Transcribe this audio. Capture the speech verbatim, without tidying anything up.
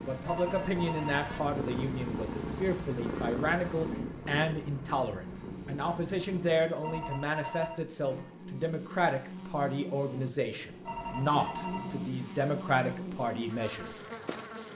But public opinion in that part of the Union was fearfully tyrannical and intolerant, and opposition dared only to manifest itself to Democratic Party organization, not to these Democratic Party measures.